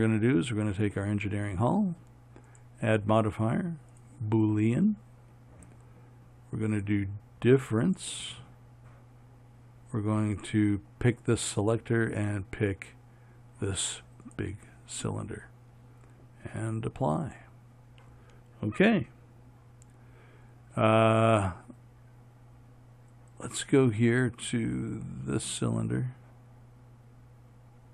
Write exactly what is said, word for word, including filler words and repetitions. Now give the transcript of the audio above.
What we're going to do is we're going to take our engineering hull, add modifier, Boolean. We're going to do difference. We're going to pick this selector and pick this big cylinder and apply. Okay. Uh, let's go here to this cylinder.